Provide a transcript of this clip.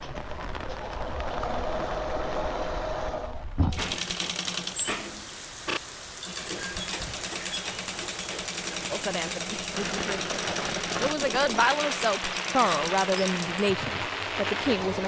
Said Anthony. It was a good bottle of soap, sorrow rather than indignation, that the king was an